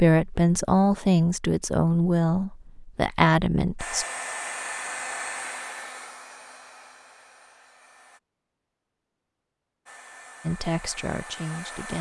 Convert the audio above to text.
Spirit bends all things to its own will, the adamant. And texture are changed again.